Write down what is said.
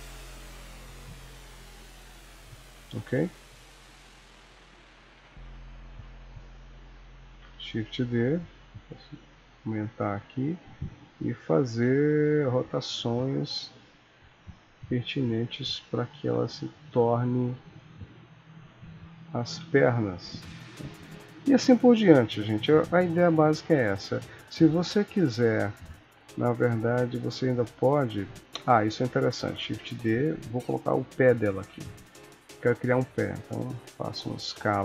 Okay. Shift D, posso aumentar aqui e fazer rotações pertinentes para que ela se torne as pernas. E assim por diante, gente. A ideia básica é essa. Se você quiser, na verdade, você ainda pode... Ah, isso é interessante. Shift D, vou colocar o pé dela aqui. Quero criar um pé, então faço uma escala.